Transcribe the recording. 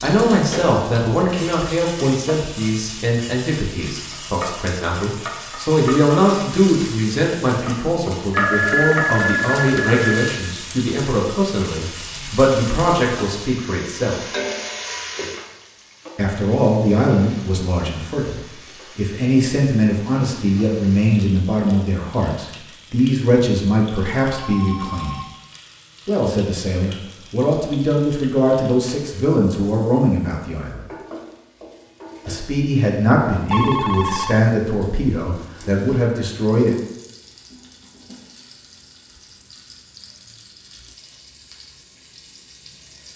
I know myself that one cannot help one's sympathies and antipathies, thought Crescendo, so it will not do to resent my proposal for the reform of the army regulations to the emperor personally, but the project will speak for itself. After all, the island was large and fertile. If any sentiment of honesty yet remained in the bottom of their hearts, these wretches might perhaps be reclaimed. "Well," said the sailor, "what ought to be done with regard to those 6 villains who are roaming about the island?" The Speedy had not been able to withstand a torpedo that would have destroyed it.